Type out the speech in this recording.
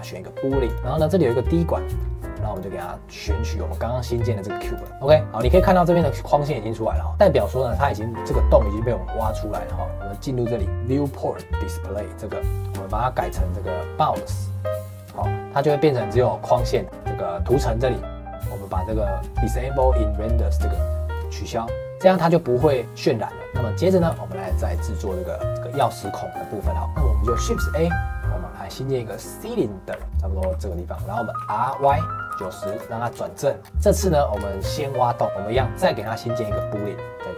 选一个玻璃，然后呢，这里有一个滴管，然后我们就给它选取我们刚刚新建的这个 cube。OK， 好，你可以看到这边的框线已经出来了哈，代表说呢，它已经这个洞已经被我们挖出来了哈。我们进入这里 viewport display 这个，我们把它改成这个 bounce， 好，它就会变成只有框线这个图层这里，我们把这个 disable in renders 这个取消。 这样它就不会渲染了。那么接着呢，我们来再制作这个钥匙孔的部分哈。那么我们就 Shift A， 我们来新建一个 cylinder， 差不多这个地方。然后我们 RY 90，让它转正。这次呢，我们先挖洞，我们一样再给它新建一个 boolean，